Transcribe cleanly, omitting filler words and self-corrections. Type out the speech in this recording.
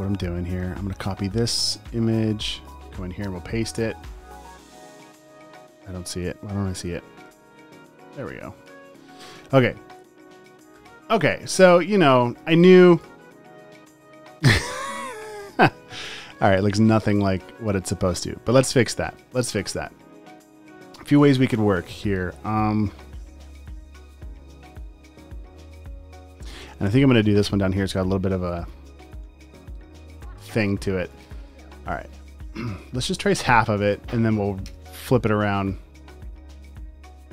what I'm doing here. I'm going to copy this image, go in here and we'll paste it. I don't see it. Why don't I see it? There we go. Okay. Okay, so, you know, I knew... All right, it looks nothing like what it's supposed to. But let's fix that. Let's fix that. A few ways we could work here. And I think I'm going to do this one down here. It's got a little bit of a thing to it. All right. Let's just trace half of it, and then we'll flip it around.